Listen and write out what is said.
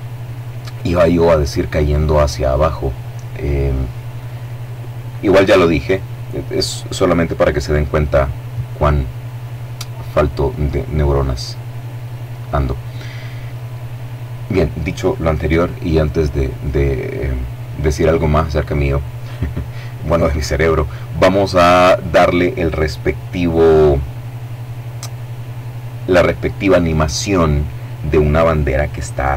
iba yo a decir cayendo hacia abajo. Igual ya lo dije, es solamente para que se den cuenta cuán falto de neuronas ando. Bien, dicho lo anterior y antes de decir algo más acerca mío, bueno, de mi cerebro, vamos a darle la respectiva animación de una bandera que está